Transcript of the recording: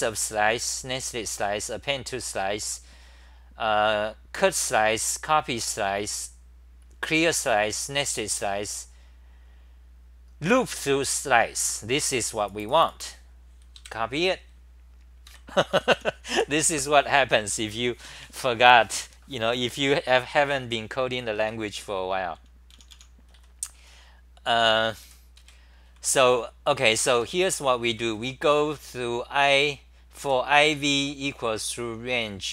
of slice, nested slice, append to slice, cut slice, copy slice, clear slice, nested slice, loop through slice. This is what we want. Copy it. This is what happens if you forgot, if you haven't been coding the language for a while. So here's what we do. We go through for IV equals through range